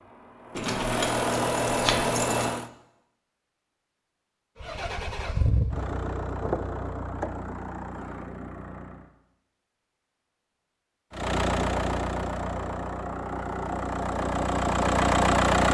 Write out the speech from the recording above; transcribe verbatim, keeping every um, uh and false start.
(no speech)